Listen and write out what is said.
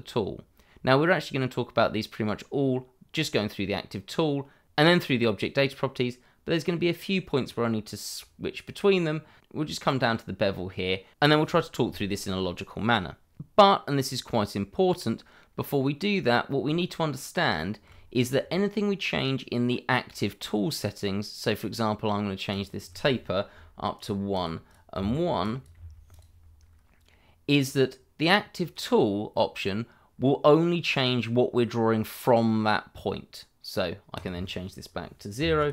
tool. Now we're actually going to talk about these pretty much all, just going through the active tool and then through the object data properties, but there's going to be a few points where I need to switch between them. We'll just come down to the bevel here, and then we'll try to talk through this in a logical manner. But, and this is quite important, before we do that, what we need to understand is that anything we change in the active tool settings, so for example, I'm going to change this taper up to 1 and 1, is that the active tool option will only change what we're drawing from that point. So I can then change this back to 0,